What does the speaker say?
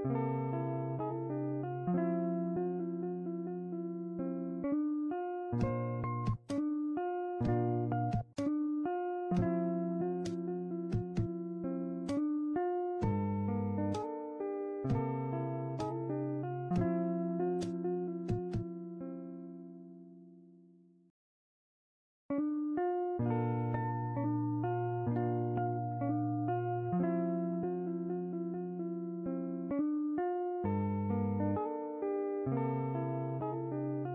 (no speech)